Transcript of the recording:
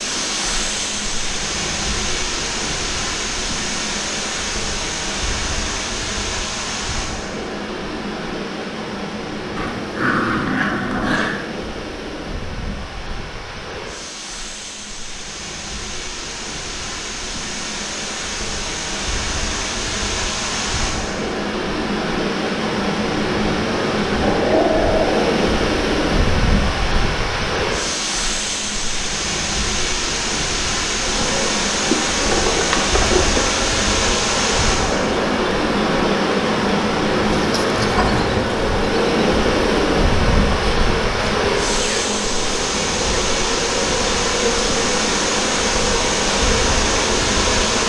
(no speech)